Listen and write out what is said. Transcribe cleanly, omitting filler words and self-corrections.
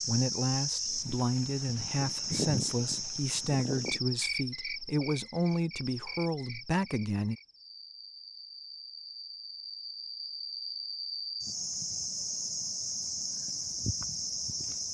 When at last, blinded and half senseless, he staggered to his feet, it was only to be hurled back again.